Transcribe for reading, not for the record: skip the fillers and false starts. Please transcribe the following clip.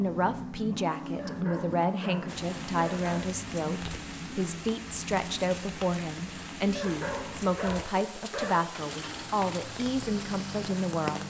in a rough pea jacket and with a red handkerchief tied around his throat, his feet stretched out before him, and he, smoking a pipe of tobacco with all the ease and comfort in the world.